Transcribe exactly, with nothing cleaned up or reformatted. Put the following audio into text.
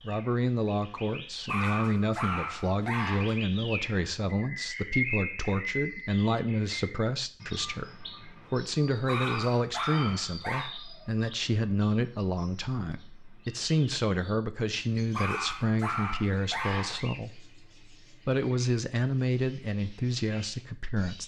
Robbery in the law courts, in the army nothing but flogging, drilling, and military settlements. The people are tortured, enlightenment is suppressed, interest her. For it seemed to her that it was all extremely simple, and that she had known it a long time. It seemed so to her because she knew that it sprang from Pierre's whole soul. But it was his animated and enthusiastic appearance